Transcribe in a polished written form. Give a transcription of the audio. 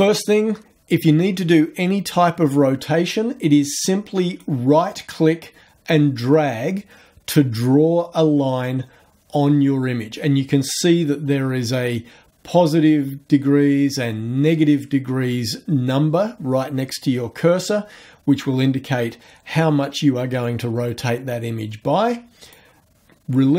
First thing, if you need to do any type of rotation, it is simply right-click and drag to draw a line on your image. And you can see that there is a positive degrees and negative degrees number right next to your cursor, which will indicate how much you are going to rotate that image by. Release